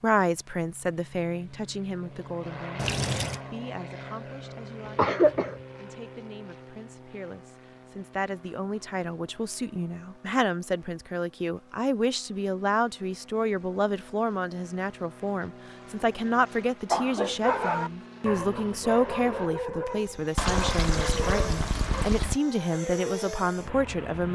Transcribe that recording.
"Rise, Prince," said the fairy, touching him with the golden broom. "Be as accomplished as you are now, and take the name of Prince Peerless, since that is the only title which will suit you now." "Madam," said Prince Curlicue, "I wish to be allowed to restore your beloved Florimond to his natural form, since I cannot forget the tears you shed for him." He was looking so carefully for the place where the sun shone most brightly, and it seemed to him that it was upon the portrait of a